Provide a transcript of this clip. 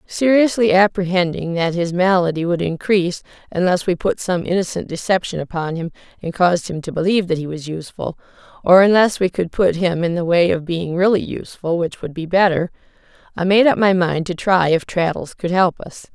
seriously apprehending that his malady would increase unless we put some innocent deception upon him and caused him to believe that he was useful, or unless we could put him in the way of being really useful, which would be better, I made up my mind to try if Traddles could help us.